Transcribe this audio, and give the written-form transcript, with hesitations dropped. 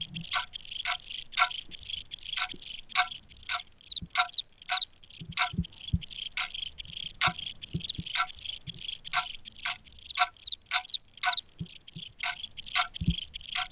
(no speech)